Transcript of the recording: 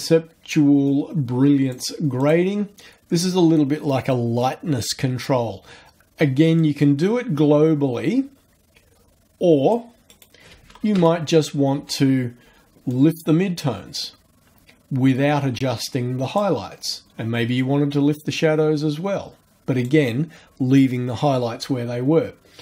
Perceptual brilliance grading. This is a little bit like a lightness control. Again, you can do it globally, or you might just want to lift the midtones without adjusting the highlights. And maybe you wanted to lift the shadows as well, but again, leaving the highlights where they were.